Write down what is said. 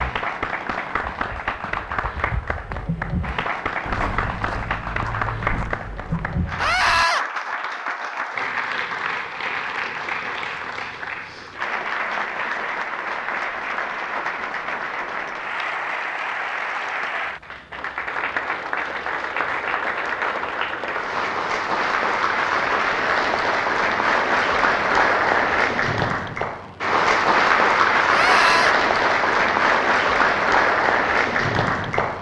(no speech)